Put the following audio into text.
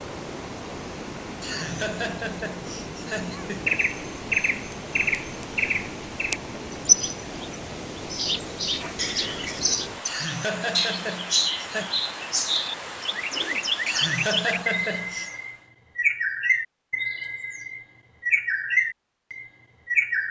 (no speech)